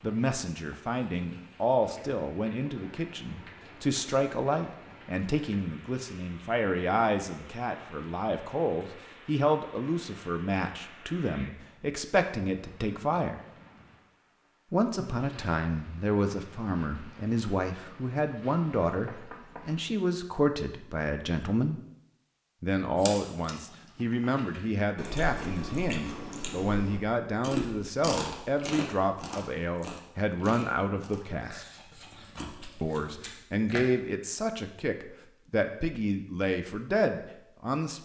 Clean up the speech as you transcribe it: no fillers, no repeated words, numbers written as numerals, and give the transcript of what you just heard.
The messenger, finding all still, went into the kitchen to strike a light, and taking the glistening, fiery eyes of the cat for live coals, he held a lucifer match to them, expecting it to take fire. Once upon a time there was a farmer and his wife who had one daughter, and she was courted by a gentleman. Then all at once he remembered he had the tap in his hand, but when he got down to the cellar, every drop of ale had run out of the cask doors, and gave it such a kick that Piggy lay for dead on the